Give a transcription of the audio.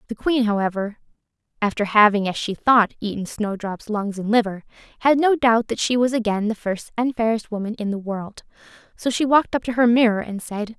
The queen, however, after having, as she thought, eaten Snowdrop's lungs and liver, had no doubt that she was again the first and fairest woman in the world. So she walked up to her mirror and said,